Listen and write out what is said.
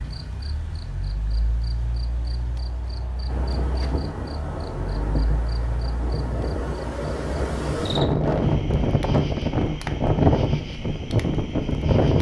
(no speech)